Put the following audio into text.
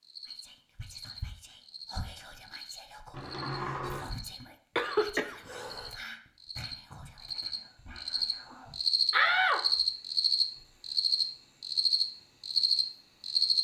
(no speech)